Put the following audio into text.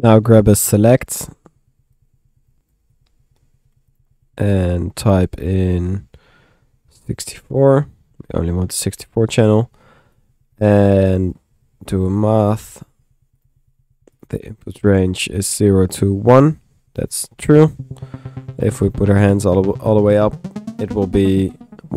Now grab a select and type in 64. We only want the 64 channel, and do a math. The input range is 0 to 1. That's true. If we put our hands all the way up, it will be